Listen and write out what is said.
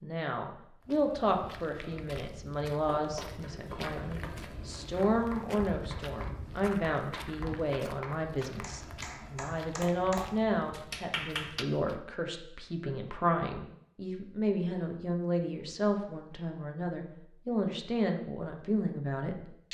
Now, we'll talk for a few minutes. Money laws, he said quietly. Storm or no storm, I'm bound to be away on my business. And I'd have been off now, hadn't been for your cursed peeping and prying. You maybe had a young lady yourself one time or another. You'll understand what I'm feeling about it.